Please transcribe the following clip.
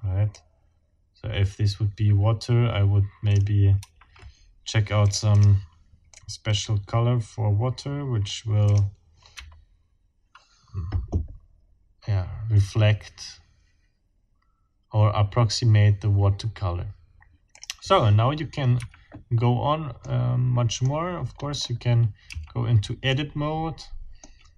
right? So if this would be water, I would maybe check out some special color for water, which will reflect or approximate the water color. So now you can go on much more. Of course, you can go into edit mode